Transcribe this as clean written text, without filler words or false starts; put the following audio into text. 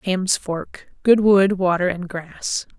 Ham's Fork, good wood, water, and grass.